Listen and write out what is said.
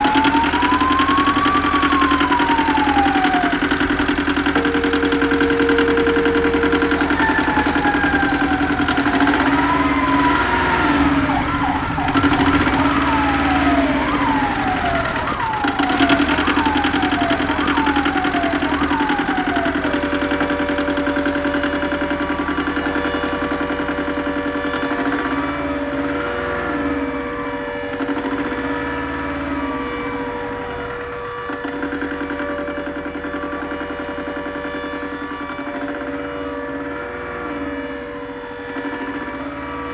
(no speech)